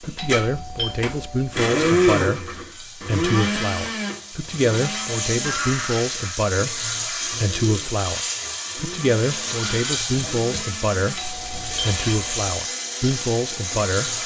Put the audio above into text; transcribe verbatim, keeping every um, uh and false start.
Put together four tablespoonfuls of butter and two of flour. Put together four tablespoonfuls of butter and two of flour. Put together four tablespoonfuls of butter and two of flour. Spoonfuls of butter